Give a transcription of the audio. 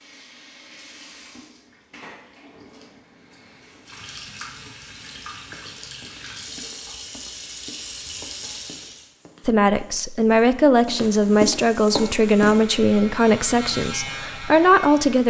Mathematics, and my recollections of my struggles with trigonometry and conic sections are not altogether